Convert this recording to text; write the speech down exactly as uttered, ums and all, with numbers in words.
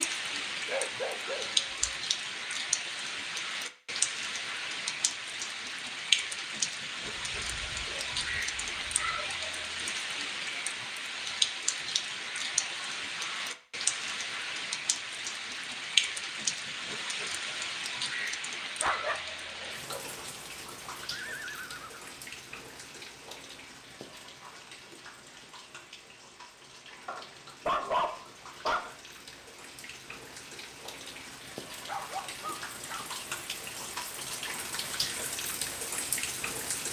(no speech)